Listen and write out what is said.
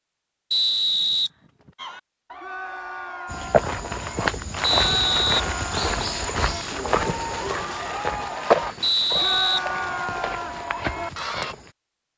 (no speech)